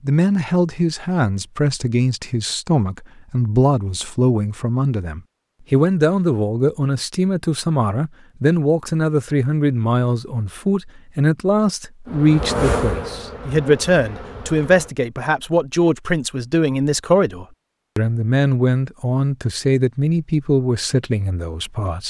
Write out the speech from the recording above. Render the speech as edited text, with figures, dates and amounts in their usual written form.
The man held his hands pressed against his stomach, and blood was flowing from under them. He went down the Volga on a steamer to Samara, then walked another 300 miles on foot, and at last reached the place. He had returned to investigate perhaps what George Prince was doing in this corridor. And the man went on to say that many people were settling in those parts.